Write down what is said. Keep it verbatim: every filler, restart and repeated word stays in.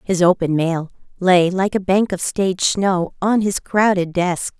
His open mail lay like a bank of staged snow on his crowded desk.